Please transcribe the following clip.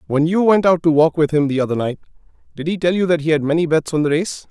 When you went out to walk with him the other night, did he tell you that he had many bets on the race?